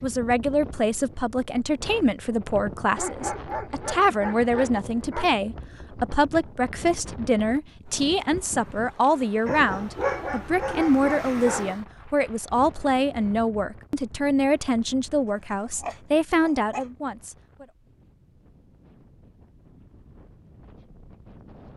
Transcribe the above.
was a regular place of public entertainment for the poorer classes, a tavern where there was nothing to pay, a public breakfast, dinner, tea, and supper all the year round, a brick-and-mortar Elysium where it was all play and no work. To turn their attention to the workhouse, they found out at once